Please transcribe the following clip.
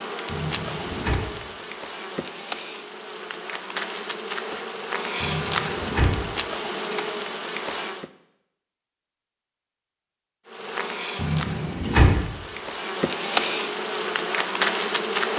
(no speech)